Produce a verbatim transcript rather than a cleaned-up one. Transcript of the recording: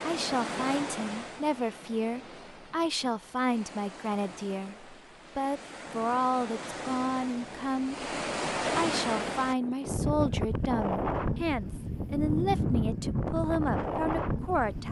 I shall find him, never fear. I shall find my grenadier. But for all that's gone and come, I shall find my soldier dumb. Hands, and then lift me it to pull him up from the court.